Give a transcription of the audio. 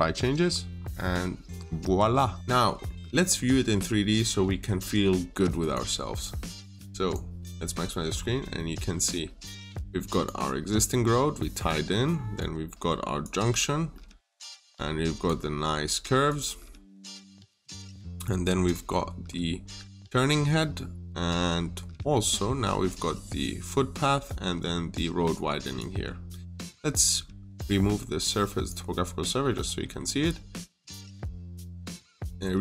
apply changes, and voila. Now let's view it in 3D so we can feel good with ourselves. So let's maximize the screen, and you can see we've got our existing grout, we tied in, then we've got our junction, and we've got the nice curves, and then we've got the turning head, and also now we've got the footpath, and then the road widening here. Let's remove the surface, topographical survey, just so you can see it.